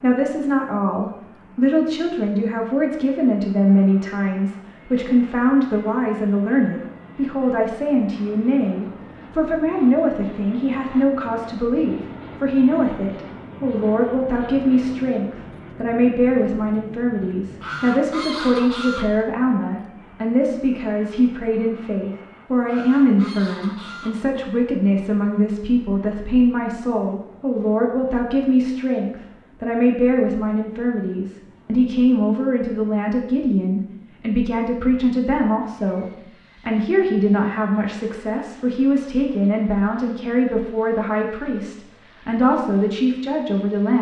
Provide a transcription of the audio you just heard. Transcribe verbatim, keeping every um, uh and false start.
Now this is not all. Little children do have words given unto them many times, which confound the wise and the learned. Behold, I say unto you, Nay. For if a man knoweth a thing, he hath no cause to believe, for he knoweth it. O Lord, wilt thou give me strength, that I may bear with mine infirmities? Now this was according to the prayer of Alma, and this because he prayed in faith. For I am infirm, and such wickedness among this people doth pain my soul. O Lord, wilt thou give me strength, that I may bear with mine infirmities? And he came over into the land of Gideon, and began to preach unto them also. And here he did not have much success, for he was taken and bound and carried before the high priest, and also the chief judge over the land.